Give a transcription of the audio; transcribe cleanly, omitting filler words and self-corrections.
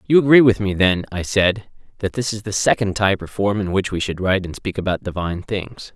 You agree with me, then, I said, that this is the second type or form in which we should write and speak about divine things.